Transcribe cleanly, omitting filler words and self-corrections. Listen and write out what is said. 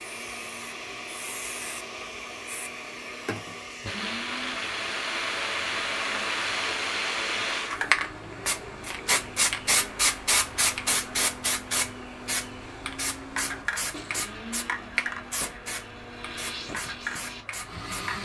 (no speech)